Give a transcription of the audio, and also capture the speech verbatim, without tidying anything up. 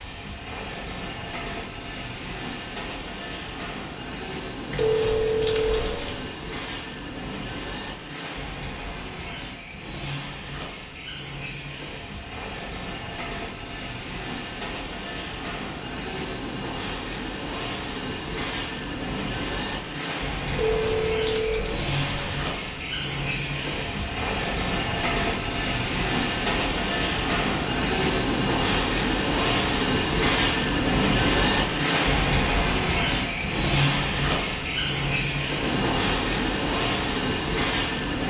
(no speech)